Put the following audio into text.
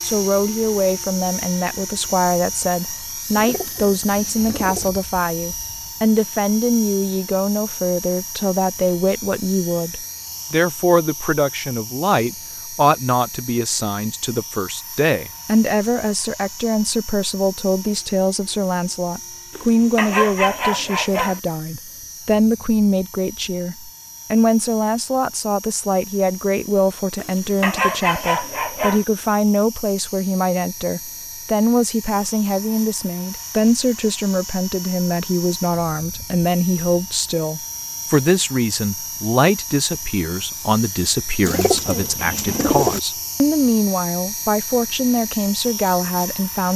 So rode he away from them and met with a squire that said, Knight, those knights in the castle defy you, and defending you ye go no further till that they wit what ye would. Therefore the production of light ought not to be assigned to the first day. And ever as Sir Ector and Sir Percival told these tales of Sir Launcelot, Queen Guinevere wept as she should have died. Then the queen made great cheer. And when Sir Launcelot saw this light, he had great will for to enter into the chapel, but he could find no place where he might enter. Then was he passing heavy and dismayed. Then Sir Tristram repented him that he was not armed, and then he held still. For this reason, light disappears on the disappearance of its active cause. In the meanwhile, by fortune there came Sir Galahad and found